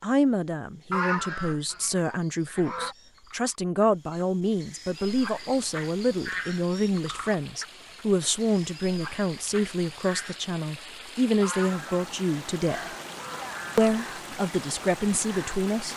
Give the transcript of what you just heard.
"Aye, madame," here interposed Sir Andrew Ffoulkes. "Trust in God by all means, but believe also a little in your English friends, who have sworn to bring the Count safely across the Channel, even as they have brought you to death." "Aware of the discrepancy between us?"